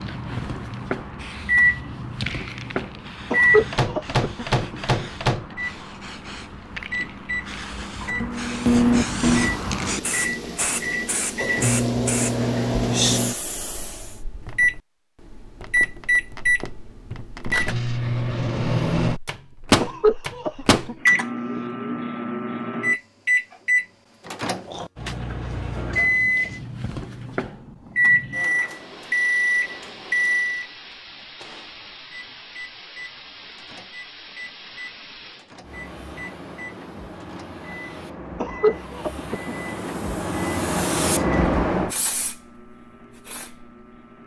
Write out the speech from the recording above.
(no speech)